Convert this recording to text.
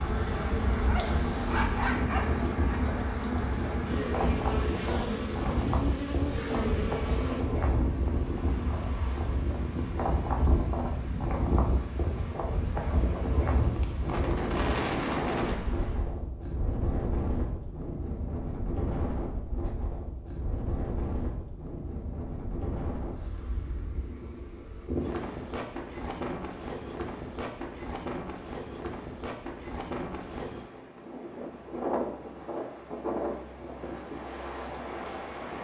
(no speech)